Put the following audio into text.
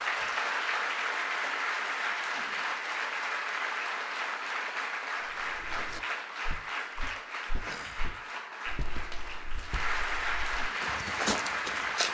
(no speech)